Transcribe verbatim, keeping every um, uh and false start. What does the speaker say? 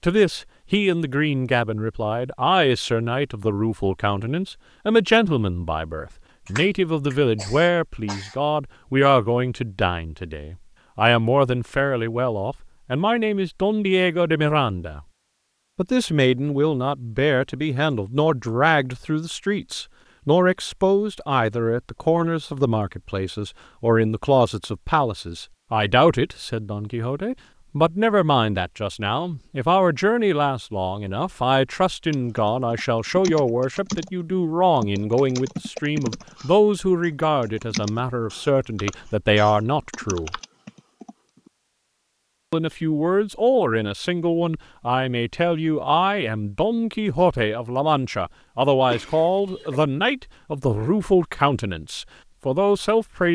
To this he in the green gabin replied, I, Sir Knight of the Rueful Countenance, am a gentleman by birth, native of the village where, please God, we are going to dine today. I am more than fairly well off, and my name is Don Diego de Miranda. But this maiden will not bear to be handled, nor dragged through the streets, nor exposed either at the corners of the marketplaces, or in the closets of palaces. I doubt it, said Don Quixote, but never mind that just now. If our journey lasts long enough, I trust in God I shall show your worship that you do wrong in going with the stream of those who regard it as a matter of certainty that they are not true. In a few words, or in a single one, I may tell you I am Don Quixote of La Mancha, otherwise called the Knight of the Rueful Countenance. For though self-praise